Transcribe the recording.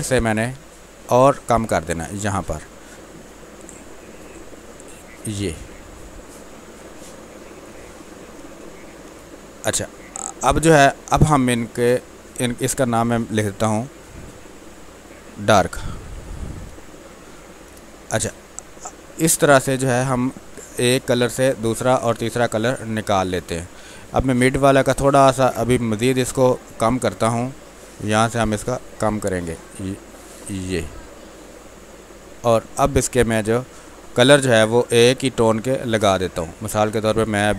से मैंने और कम कर देना है यहाँ पर, ये। अच्छा, अब जो है अब हम इसका नाम मैं लिख देता हूँ डार्क। अच्छा, इस तरह से जो है हम एक कलर से दूसरा और तीसरा कलर निकाल लेते हैं। अब मैं मिड वाला का थोड़ा सा अभी मज़ीद इसको कम करता हूँ। यहाँ से हम इसका कम करेंगे ये, और अब इसके मैं जो कलर जो है वो एक ही टोन के लगा देता हूँ। मिसाल के तौर पे मैं